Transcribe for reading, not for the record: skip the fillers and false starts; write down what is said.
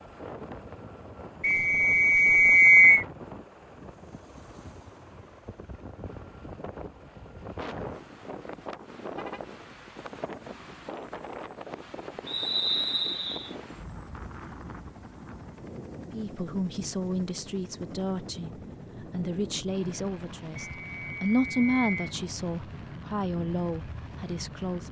People whom he saw in the streets were dirty, and the rich ladies overdressed, and not a man that she saw, high or low, had his clothes